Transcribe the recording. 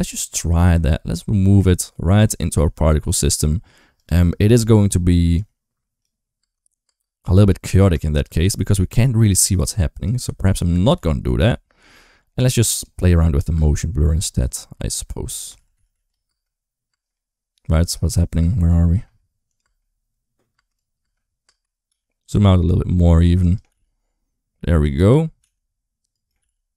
Let's just try that. Let's remove it right into our particle system. It is going to be a little bit chaotic in that case because we can't really see what's happening. So perhaps I'm not going to do that. And let's just play around with the motion blur instead, I suppose. Right, so what's happening? Where are we? Zoom out a little bit more even. There we go.